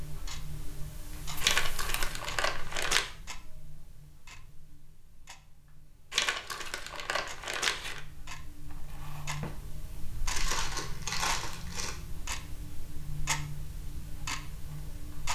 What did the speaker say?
(no speech)